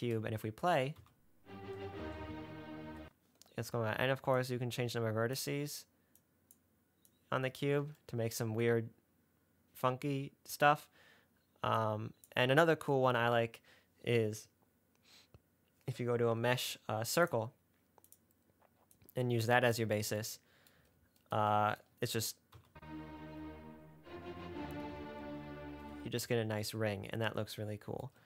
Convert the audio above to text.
cube, and if we play, it's going on. And of course, you can change the number of vertices on the cube to make some weird, funky stuff. And another cool one I like is if you go to a mesh circle and use that as your basis, it's just, you just get a nice ring, and that looks really cool.